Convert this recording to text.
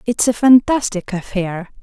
It's a fantastic affair.